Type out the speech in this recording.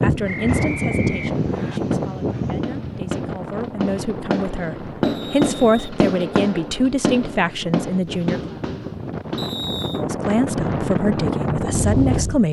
After an instant's hesitation, she was followed by Edna, Daisy Culver, and those who had come with her. Henceforth, there would again be 2 distinct factions in the junior club. Rose glanced up from her digging with a sudden exclamation.